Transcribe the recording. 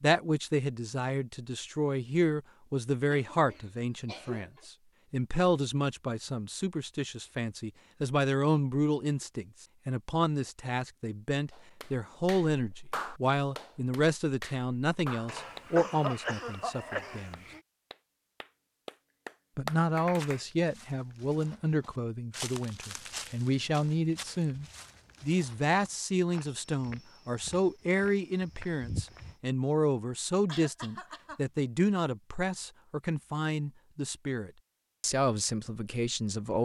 That which they had desired to destroy here was the very heart of ancient France, impelled as much by some superstitious fancy as by their own brutal instincts, and upon this task they bent their whole energy, while in the rest of the town nothing else, or almost nothing, suffered damage. But not all of us yet have woolen underclothing for the winter, and we shall need it soon. These vast ceilings of stone are so airy in appearance, and moreover so distant, that they do not oppress or confine the spirit. Salve simplifications of